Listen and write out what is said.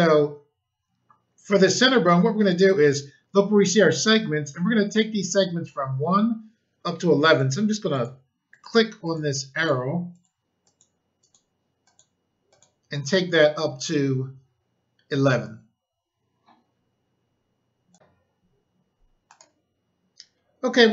So for the center bone, what we're going to do is look where we see our segments, and we're going to take these segments from 1 up to 11. So I'm just going to click on this arrow and take that up to 11. Okay.